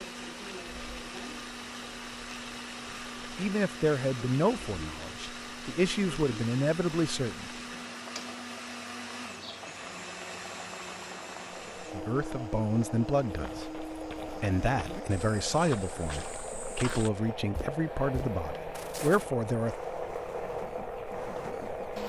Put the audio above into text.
Even if there had been no foreknowledge, the issues would have been inevitably certain. The birth of bones than blood does, and that in a very soluble form, capable of reaching every part of the body. Wherefore there are